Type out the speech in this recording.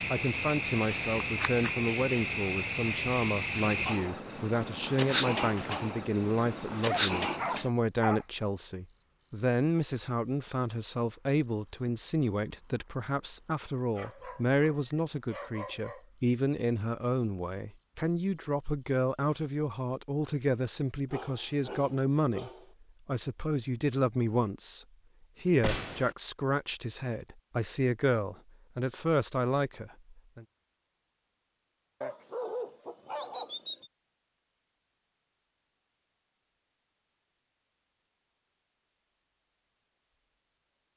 I can fancy myself returned from a wedding tour with some charmer, like you, without a shilling at my banker's and beginning life at lodgings, somewhere down at Chelsea. Then Mrs. Houghton found herself able to insinuate that perhaps, after all, Mary was not a good creature, even in her own way. Can you drop a girl out of your heart altogether simply because she has got no money? I suppose you did love me once. Here Jack scratched his head. I see a girl, and at first I like her.